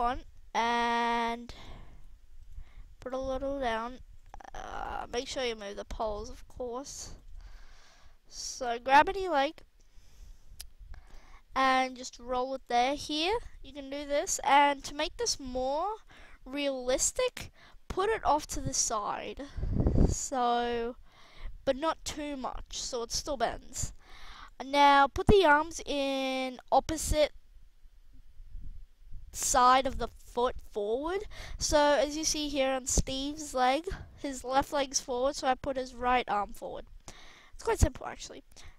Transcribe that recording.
on and put a little down. Make sure you move the poles, of course. So grab any leg and just roll it there. Here you can do this, and to make this more realistic, put it off to the side, so but not too much, so it still bends. Now put the arms in opposite side of the foot forward. So as you see here on Steve's leg, his left leg's forward, so I put his right arm forward. It's quite simple actually.